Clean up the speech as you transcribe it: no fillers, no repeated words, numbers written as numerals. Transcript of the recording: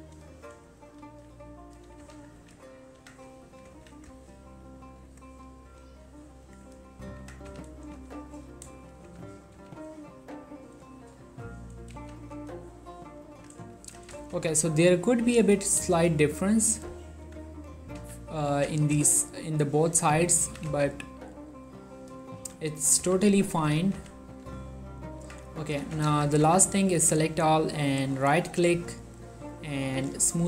Okay, so there could be a bit slight difference in the both sides, but it's totally fine. Okay, now the last thing is select all and right click and smooth